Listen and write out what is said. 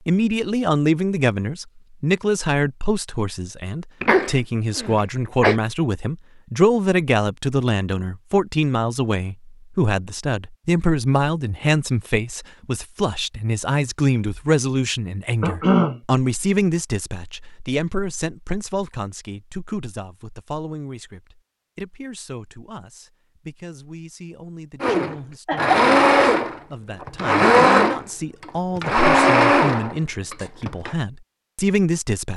Immediately on leaving the governor's, Nicholas hired post horses and, taking his squadron quartermaster with him, drove at a gallop to the landowner 14 miles away, who had the stud. The emperor's mild and handsome face was flushed, and his eyes gleamed with resolution and anger. On receiving this dispatch, the emperor sent Prince Volkonsky to Kutuzov with the following rescript. It appears so to us, because we see only the general history of that time, and do not see all the personal human interest that people had. Receiving this dispatch,